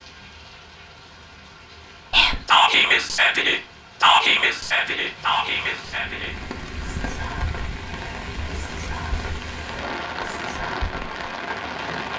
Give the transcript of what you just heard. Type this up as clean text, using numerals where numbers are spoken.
Talking is ended. Talking is ended. Talking is ended.